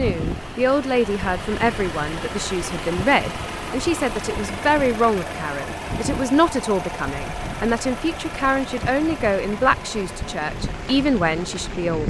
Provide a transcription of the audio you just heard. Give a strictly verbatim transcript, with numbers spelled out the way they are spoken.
Soon, the old lady heard from everyone that the shoes had been red, and she said that it was very wrong of Karen, that it was not at all becoming, and that in future Karen should only go in black shoes to church, even when she should be older.